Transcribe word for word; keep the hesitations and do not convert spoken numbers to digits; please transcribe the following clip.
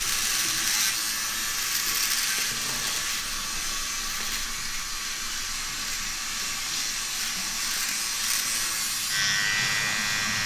(no speech)